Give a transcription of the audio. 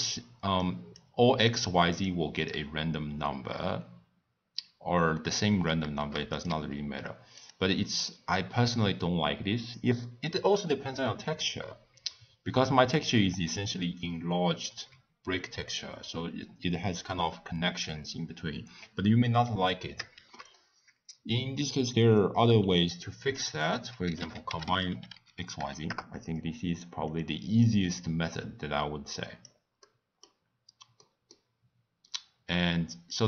all x, y, z will get a random number or the same random number. It does not really matter. But I personally don't like this. If it also depends on your texture, because my texture is essentially enlarged brick texture, so it has kind of connections in between. But you may not like it. In this case, there are other ways to fix that. For example, combine x, y, z. I think this is probably the easiest method that I would say. And so